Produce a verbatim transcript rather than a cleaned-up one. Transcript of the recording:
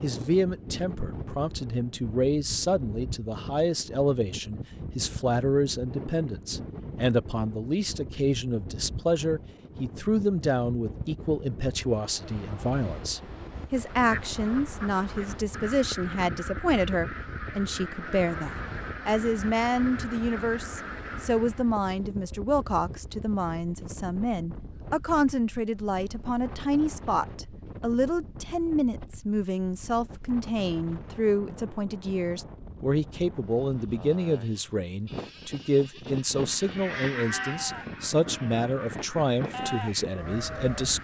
His vehement temper prompted him to raise suddenly to the highest elevation his flatterers and dependants, and upon the least occasion of displeasure he threw them down with equal impetuosity and violence. His actions, not his disposition, had disappointed her, and she could bear that. As is man to the universe, so was the mind of Mister Wilcox to the minds of some men. A concentrated light upon a tiny spot, a little ten minutes moving self-contained through its appointed years. Were he capable in the beginning of his reign to give in so signal an instance such matter of triumph to his enemies, and discourage